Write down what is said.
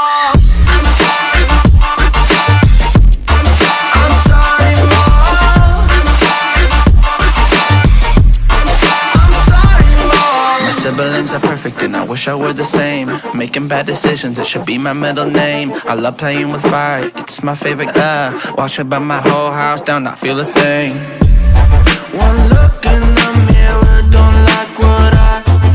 Siblings are perfect and I wish I were the same. Making bad decisions, it should be my middle name. I love playing with fire, it's my favorite. Watch me burn my whole house down, not feel a thing. One look in the mirror, don't like what I